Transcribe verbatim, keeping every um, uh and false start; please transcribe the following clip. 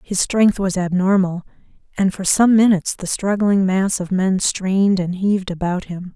His strength was abnormal, and for some minutes the struggling mass of men strained and heaved about him.